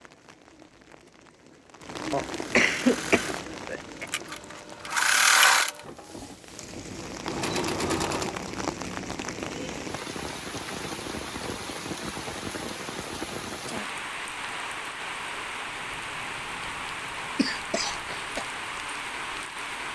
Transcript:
(no speech)